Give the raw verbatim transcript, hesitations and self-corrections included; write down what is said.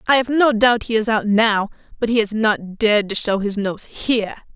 I have no doubt he is out now, but he is not dared to show his nose here.